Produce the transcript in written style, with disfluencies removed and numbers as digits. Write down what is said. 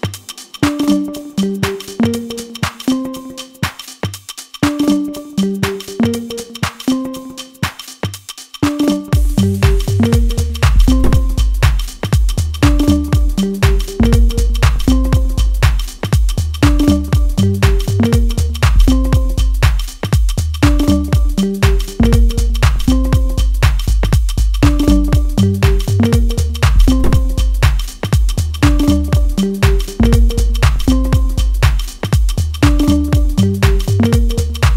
(no speech)